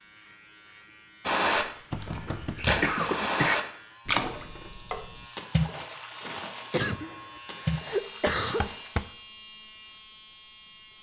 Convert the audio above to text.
(no speech)